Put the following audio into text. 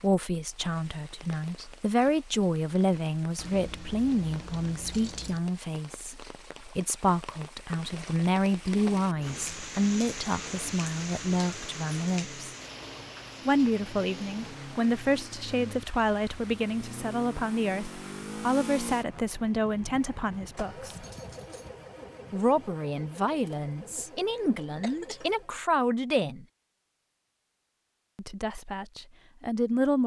Orpheus charmed her tonight. The very joy of living was writ plainly upon the sweet young face. It sparkled out of the merry blue eyes and lit up the smile that lurked around the lips. One beautiful evening, when the first shades of twilight were beginning to settle upon the earth, Oliver sat at this window intent upon his books. Robbery and violence in England, in a crowded inn. To dispatch, and in little more